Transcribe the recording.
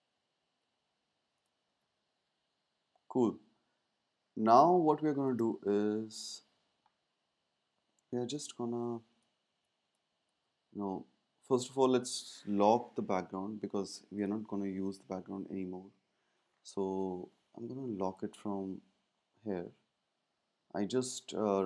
Cool. Now what we're gonna do is we're just gonna, first of all, let's lock the background because we are not gonna use the background anymore. So I'm gonna lock it from here. I just